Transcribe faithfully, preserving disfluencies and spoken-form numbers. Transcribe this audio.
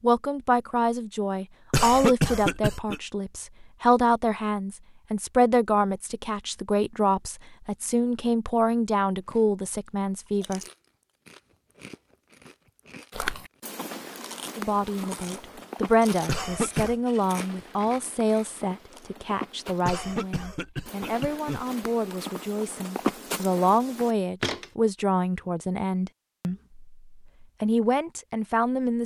welcomed by cries of joy, all lifted up their parched lips, held out their hands, and spread their garments to catch the great drops that soon came pouring down to cool the sick man's fever. The body in the boat, the Brenda, was scudding along with all sails set to catch the rising wind, and everyone on board was rejoicing, for the long voyage was drawing towards an end. And he went and found them in the